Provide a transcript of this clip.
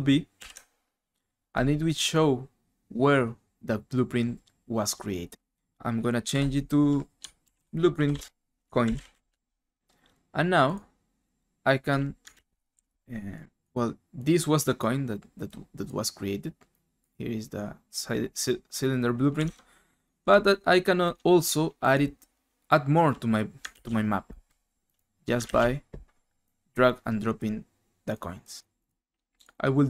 be, and it will show where that blueprint was created. I'm gonna change it to blueprint coin, and now I can well, this was the coin that was created. Here is the cylinder blueprint, but I can also add more to my map just by drag and dropping the coins. I will